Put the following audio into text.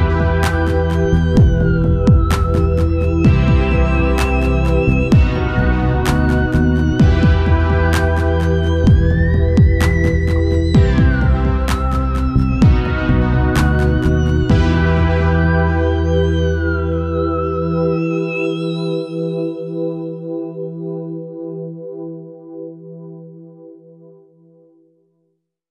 (no speech)